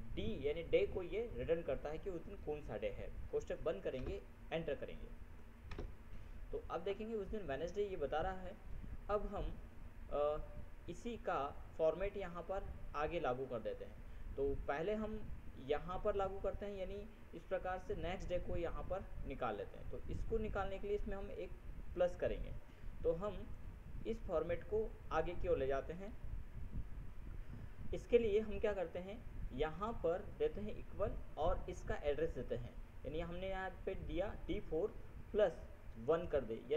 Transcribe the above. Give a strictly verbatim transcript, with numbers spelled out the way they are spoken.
D यानी day को ये रिटर्न करता है कि उस दिन कौन सा डे है। कोष्टक बंद करेंगे, एंटर करेंगे तो अब देखेंगे उस दिन वेडनेसडे ये बता रहा है। अब हम आ, इसी का फॉर्मेट यहाँ पर आगे लागू कर देते हैं। तो पहले हम यहाँ पर लागू करते हैं, यानी इस प्रकार से नेक्स्ट डे को यहाँ पर निकाल लेते हैं। तो इसको निकालने के लिए इसमें हम एक प्लस करेंगे, तो हम इस फॉर्मेट को आगे की ओर ले जाते हैं। इसके लिए हम क्या करते हैं, यहाँ पर देते हैं इक्वल और इसका एड्रेस देते हैं, यानी हमने यहाँ पे दिया डी फोर प्लस वन कर दे।